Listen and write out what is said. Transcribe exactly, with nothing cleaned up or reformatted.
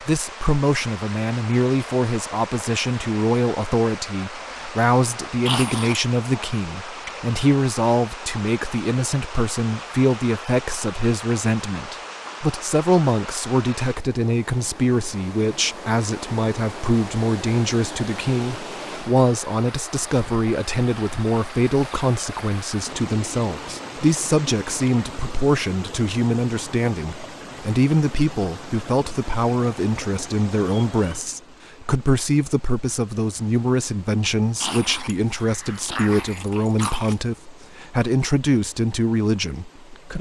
This promotion of a man merely for his opposition to royal authority roused the indignation of the king, and he resolved to make the innocent person feel the effects of his resentment. But several monks were detected in a conspiracy which, as it might have proved more dangerous to the king, was, on its discovery, attended with more fatal consequences to themselves. These subjects seemed proportioned to human understanding, and even the people, who felt the power of interest in their own breasts, could perceive the purpose of those numerous inventions which the interested spirit of the Roman pontiff had introduced into religion.